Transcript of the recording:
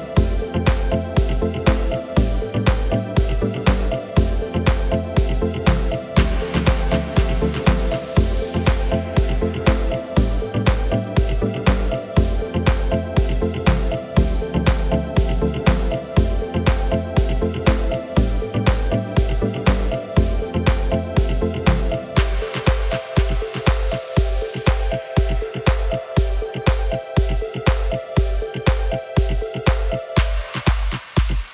(no speech)